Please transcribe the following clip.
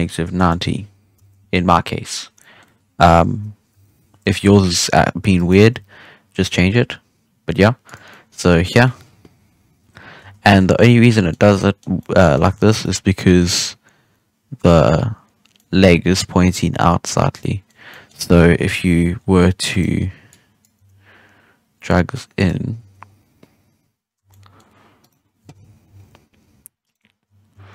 -90 in my case. If yours is being weird, just change it. But yeah, so here, and the only reason it does it like this is because the leg is pointing out slightly. So if you were to drag this in,